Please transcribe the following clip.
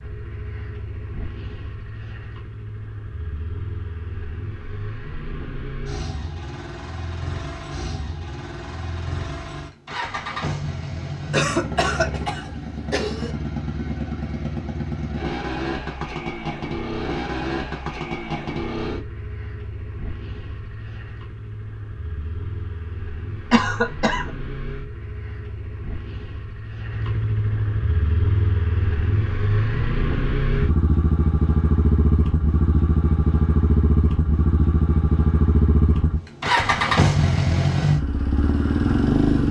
(no speech)